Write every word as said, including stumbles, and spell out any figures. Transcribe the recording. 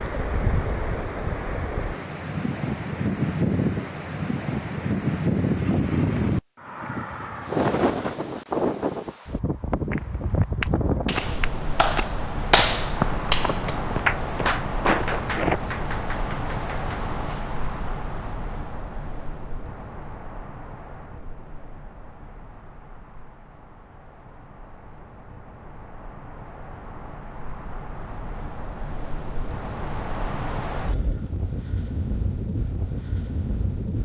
(no speech)